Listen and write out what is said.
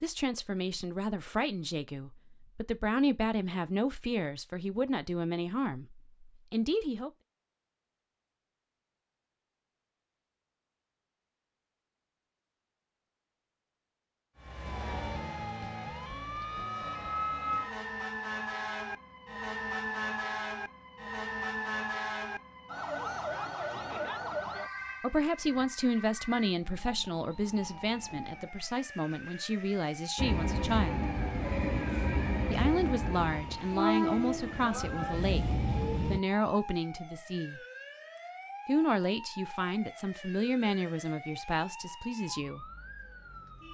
This transformation rather frightened Jegu, but the brownie bade him have no fears, for he would not do him any harm. Indeed, he hoped or perhaps he wants to invest money in professional or business advancement at the precise moment when she realizes she wants a child. The island was large, and lying almost across it was a lake, with a narrow opening to the sea. Soon or late you find that some familiar mannerism of your spouse displeases you.